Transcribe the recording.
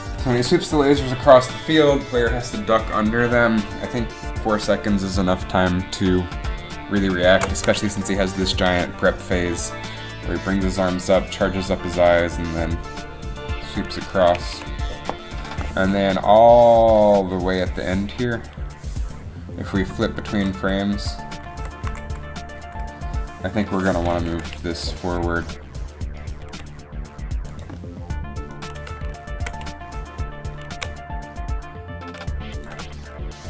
So when he sweeps the lasers across the field, the player has to duck under them. I think 4 seconds is enough time to really react, especially since he has this giant prep phase where he brings his arms up, charges up his eyes, and then sweeps across. And then all the way at the end here, if we flip between frames, I think we're going to want to move this forward.